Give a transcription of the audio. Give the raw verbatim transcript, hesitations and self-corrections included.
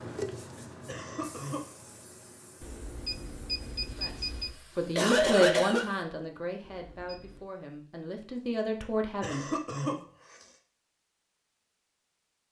For the youth laid one hand on the grey head bowed before him, and lifted the other toward heaven.